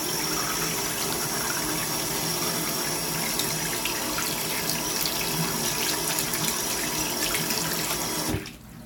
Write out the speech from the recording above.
(no speech)